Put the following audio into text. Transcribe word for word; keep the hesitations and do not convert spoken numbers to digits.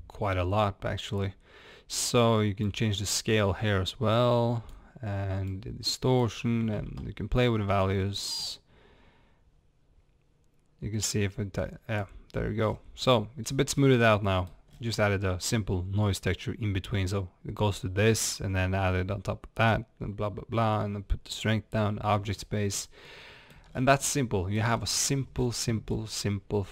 quite a lot actually. So you can change the scale here as well, and the distortion, and you can play with the values. You can see if it, yeah, there you go. So it's a bit smoothed out now. Just added a simple noise texture in between, so it goes to this and then added on top of that, and blah blah blah, and then put the strength down, object space, and that's simple. You have a simple simple simple